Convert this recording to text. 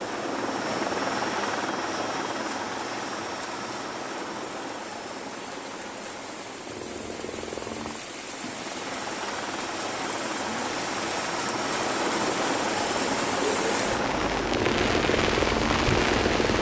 (no speech)